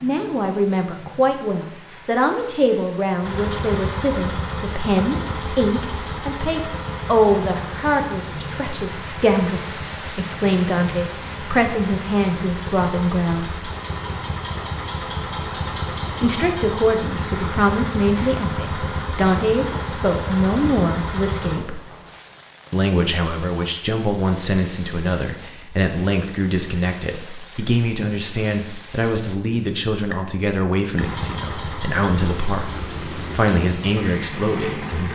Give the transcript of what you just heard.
Now I remember quite well that on the table round which they were sitting were pens, ink, and paper. "Oh, the heartless, treacherous scoundrels!" exclaimed Dantès, pressing his hand to his throbbing brows. In strict accordance with the promise made to the Abbé, Dantès spoke no more of escape. Language, however, which jumbled one sentence into another, and at length grew disconnected. He gave me to understand that I was to lead the children altogether away from the casino and out into the park. Finally, his anger exploded, and